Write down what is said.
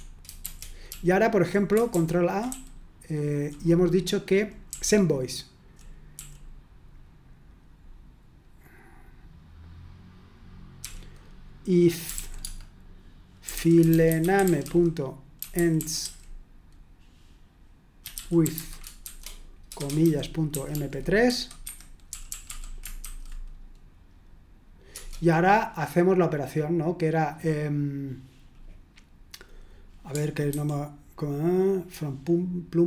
Y ahora, por ejemplo, control A, y hemos dicho que send voice. If filename.ends with comillas.mp3, y ahora hacemos la operación, ¿no? Que era a ver, que no me from plum